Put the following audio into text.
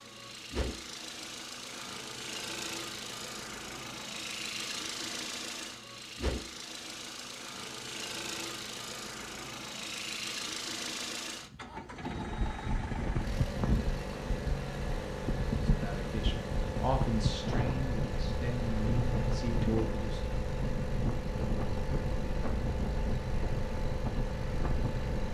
Often strain and extend the sea towards.